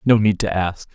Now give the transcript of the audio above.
No need to ask.